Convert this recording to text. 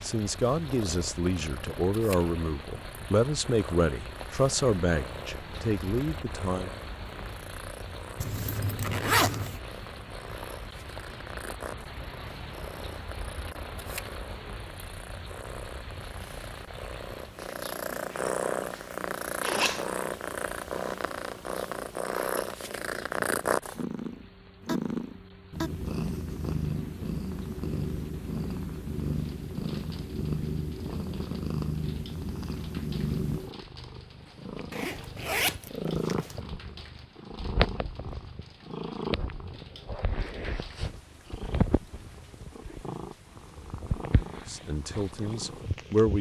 Since God gives us leisure to order our removal, let us make ready, truss our baggage, take leave the time. And Tilton's, where we